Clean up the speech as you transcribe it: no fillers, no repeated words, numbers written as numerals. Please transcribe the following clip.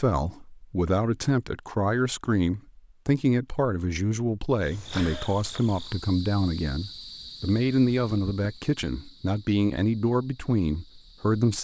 fell, without attempt at cry or scream, thinking it part of his usual play, and they tossed him up to come down again. The maid in the oven of the back kitchen, not being any door between, heard them